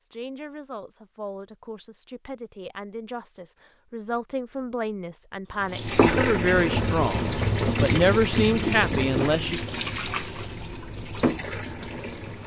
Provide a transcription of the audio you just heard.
Stranger results have followed a course of stupidity and injustice resulting from blindness and panic. You're very strong, but never seemed happy unless you...